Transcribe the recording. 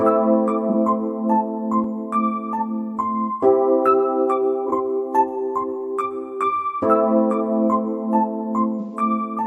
(no speech)